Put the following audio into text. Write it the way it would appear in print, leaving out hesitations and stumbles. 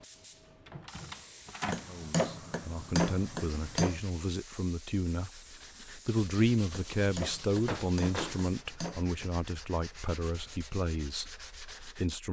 and are content with an occasional visit from the tuner, little dream of the care bestowed upon the instrument on which an artist like Paderewski plays.